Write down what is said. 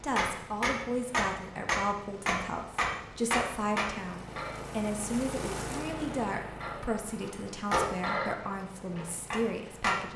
dusk, all the boys gathered at Rob Bolton's house, just outside town, and as soon as it was really dark, proceeded to the town square where arms full of mysterious packages